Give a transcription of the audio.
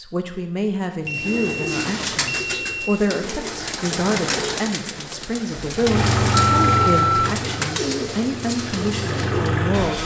which we may have in view in our actions, or their effects regarded as ends and springs of the will, cannot give action any unconditional or moral